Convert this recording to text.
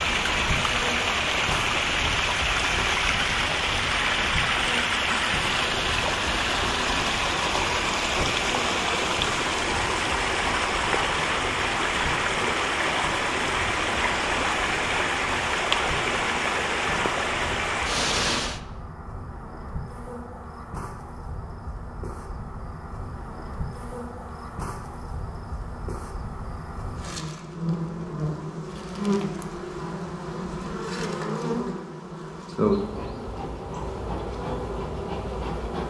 So